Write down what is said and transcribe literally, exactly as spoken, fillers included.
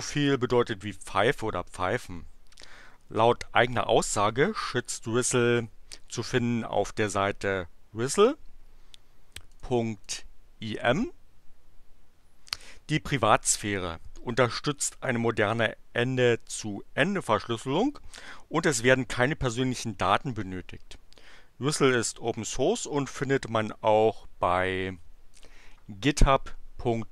viel bedeutet wie Pfeife oder Pfeifen. Laut eigener Aussage schätzt Whistle zu finden auf der Seite whistle punkt im. Die Privatsphäre unterstützt eine moderne Ende-zu-Ende-Verschlüsselung und es werden keine persönlichen Daten benötigt. Whistle ist Open Source und findet man auch bei github punkt